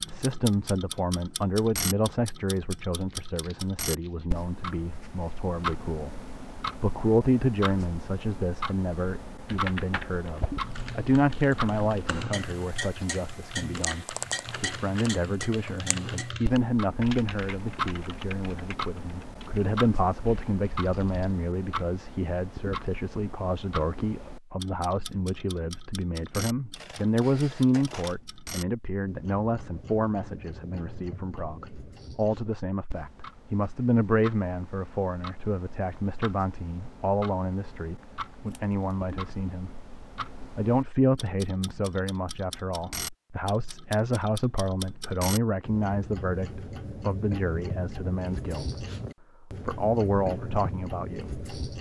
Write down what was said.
system, said the foreman, under which Middlesex juries were chosen for service in the city was known to be most horribly cruel. But cruelty to jurymen such as this had never even been heard of. I do not care for my life in a country where such injustice can be done. His friend endeavored to assure him that even had nothing been heard of the key, the jury would have acquitted him. Could it have been possible to convict the other man merely because he had surreptitiously caused the door key of the house in which he lived to be made for him? Then there was a scene in court, and it appeared that no less than 4 messages had been received from Prague, all to the same effect. He must have been a brave man for a foreigner to have attacked Mr. Bonteen all alone in the street, when anyone might have seen him. I don't feel to hate him so very much after all. The House, as a House of Parliament, could only recognize the verdict of the jury as to the man's guilt. For all the world, we're talking about you.